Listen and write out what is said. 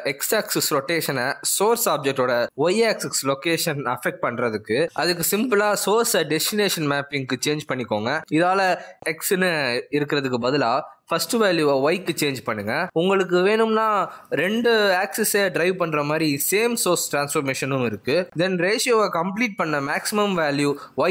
X axis ரொட்டேஷனை source ஆப்ஜெக்டோட Y axis location affect பண்றதுக்கு அதுக்கு சிம்பிளா சோர்ஸ் டெஸ்டினேஷன் மேப்பிங்க்கு சேஞ்ச் பண்ணிக்கோங்க. இதால எக்ஸ்ன்னு இருக்கிறதுக்கு பதிலா ஃபர்ஸ்ட் வேல்யூவை ஒய்க்கு சேஞ்ச் பண்ணுங்க. உங்களுக்கு வேணும்னா 2 ஆக்சிஸை டிரைவ் பண்ற மாதிரி சேம் சோர்ஸ் டிரான்ஸ்ஃபர்மேஷனும் இருக்கு. தென் ரேஷியோவை கம்ப்ளீட் பண்ண மேக்ஸிமம் வேல்யூ